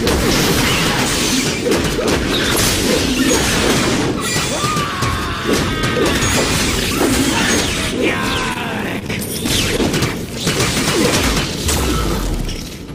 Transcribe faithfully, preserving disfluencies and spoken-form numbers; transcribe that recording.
(no speech)